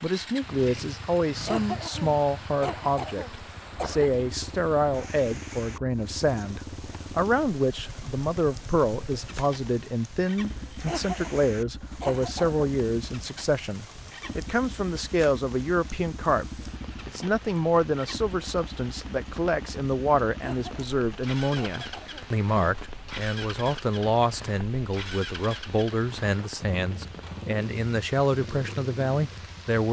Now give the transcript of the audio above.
What is nucleus is always some small, hard object, say a sterile egg or a grain of sand, around which the mother of pearl is deposited in thin, concentric layers over several years in succession. It comes from the scales of a European carp. It's nothing more than a silver substance that collects in the water and is preserved in ammonia. Marked, and was often lost and mingled with rough boulders and the sands, and in the shallow depression of the valley, there were